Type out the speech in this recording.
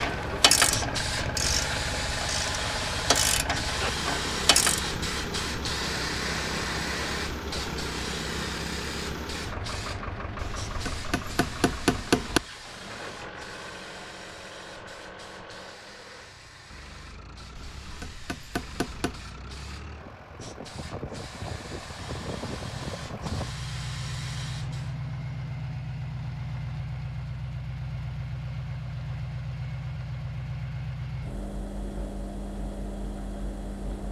(no speech)